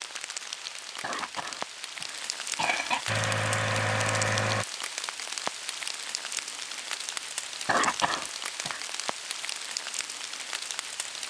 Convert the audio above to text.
(no speech)